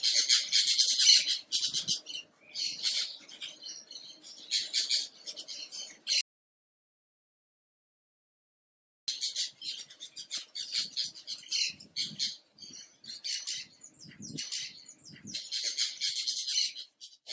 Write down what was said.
(no speech)